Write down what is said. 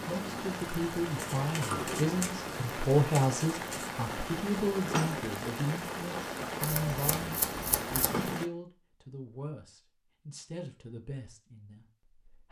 Most of the people in farming, prisons, and poorhouses are pitiable examples of the influence of environment is revealed to the worst instead of to the best in them.